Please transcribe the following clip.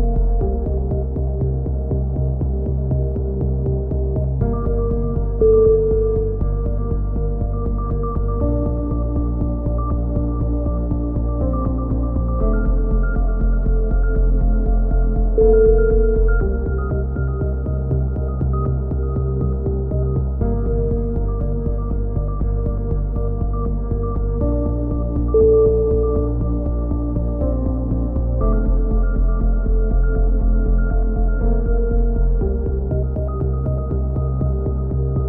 (no speech)